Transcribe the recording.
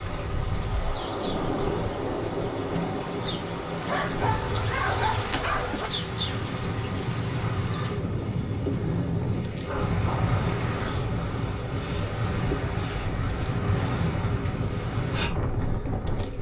(no speech)